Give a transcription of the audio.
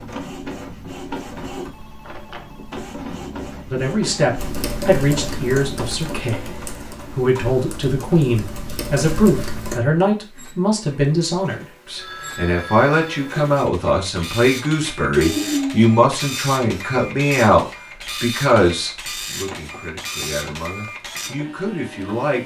At every step had reached the ears of Sir Kay, who had told to the Queen as a proof that her knight must have been dishonored. And if I let you come out with us and play gooseberry, you mustn't try and cut me out, because, looking critically at her mother, you could if you like,